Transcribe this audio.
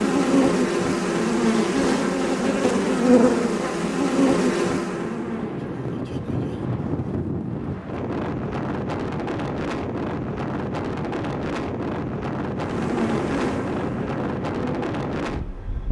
(no speech)